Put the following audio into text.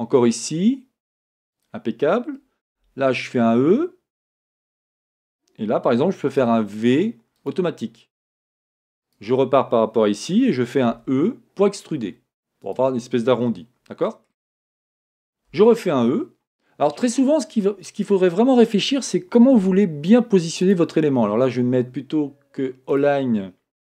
Encore ici, impeccable. Là, je fais un E. Et là, par exemple, je peux faire un V automatique. Je repars par rapport à ici et je fais un E pour extruder, pour avoir une espèce d'arrondi. D'accord? Je refais un E. Alors très souvent, ce qu'il faudrait vraiment réfléchir, c'est comment vous voulez bien positionner votre élément. Alors là, je vais mettre plutôt que Align